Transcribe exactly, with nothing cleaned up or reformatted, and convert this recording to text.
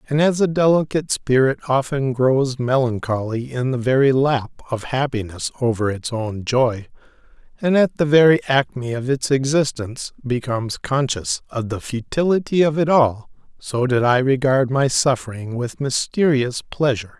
and as a delicate spirit often grows melancholy in the very lap of happiness over its own joy, and at the very acme of its existence becomes conscious of the futility of it all, so did I regard my suffering with mysterious pleasure.